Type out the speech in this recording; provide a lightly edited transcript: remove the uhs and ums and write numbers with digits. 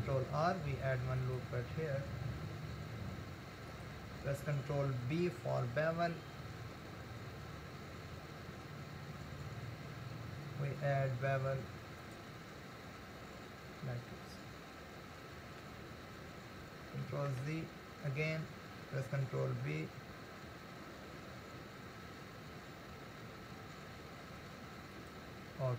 Ctrl R, we add one loop right here. Press Ctrl B for bevel. We add bevel like this. Ctrl Z again, press Ctrl B. OK.